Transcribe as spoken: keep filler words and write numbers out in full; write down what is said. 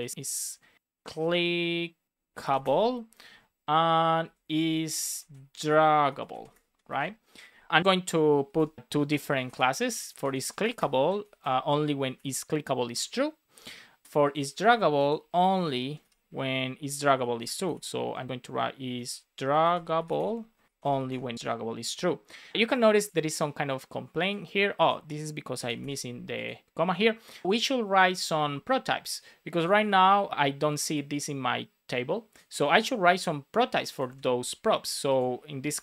is clickable and is draggable, right? I'm going to put two different classes. For is clickable, uh, only when is clickable is true. For is draggable, only when is draggable is true. So I'm going to write is draggable only when draggable is true. You can notice there is some kind of complaint here. Oh, this is because I'm missing the comma here. We should write some prototypes because right now I don't see this in my table. So I should write some prototypes for those props. So in this